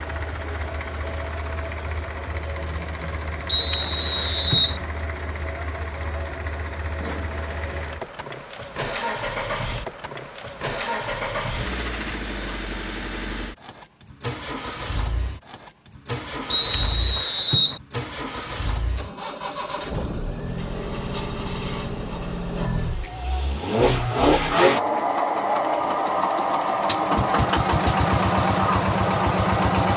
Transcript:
(no speech)